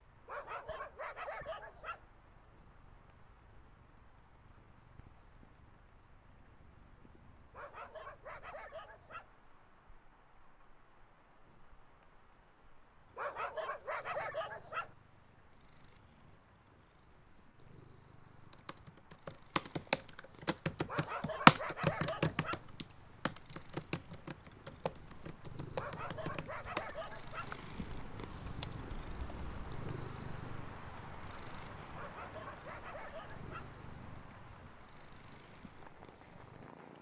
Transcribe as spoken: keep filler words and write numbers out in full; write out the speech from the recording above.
(no speech)